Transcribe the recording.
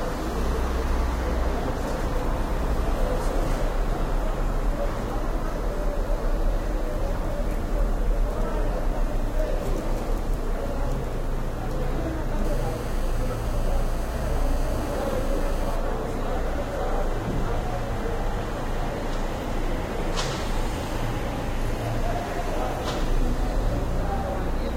(no speech)